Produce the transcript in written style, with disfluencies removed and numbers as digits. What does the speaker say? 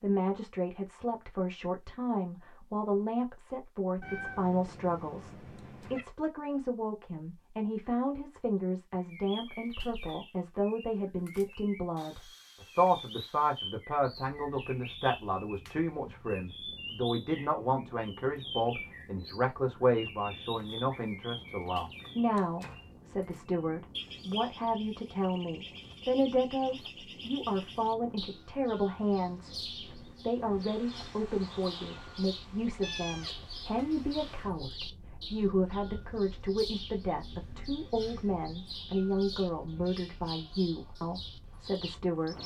The magistrate had slept for a short time while the lamp set forth its final struggles. Its flickerings awoke him, and he found his fingers as damp and purple as though they had been dipped in blood. The thought of the sight of the pair tangled up in the step-ladder was too much for him, though he did not want to encourage Bob in his reckless ways by showing enough interest to laugh. "Now," said the steward, "what have you to tell me? Benedetto, you are fallen into terrible hands. They are ready to open for you. Make use of them. Can you be a coward? You who have had the courage to witness the death of 2 old men and a young girl murdered by you." "Oh," said the steward,